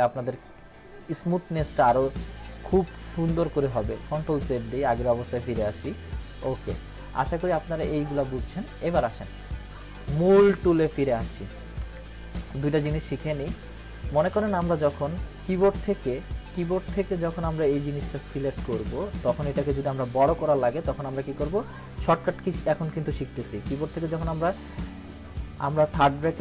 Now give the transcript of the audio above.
আপনাদের স্মুথনেসটা আরও খুব সুন্দর করে হবে। কন্ট্রোল সেট দিয়ে আগের অবস্থায় ফিরে আসি। ওকে, আশা করি আপনারা এইগুলা বুঝছেন। এবার আসেন মূল টুলে ফিরে আসি। দুইটা জিনিস শিখে নিই। মনে করেন আমরা যখন কিবোর্ড থেকে যখন আমরা এই জিনিসটা সিলেক্ট করব, তখন এটাকে যদি আমরা বড় করা লাগে তখন আমরা কি করব, শর্টকাট কি এখন কিন্তু শিখতেছি। কিবোর্ড থেকে যখন আমরা থার্ড ব্রেকেট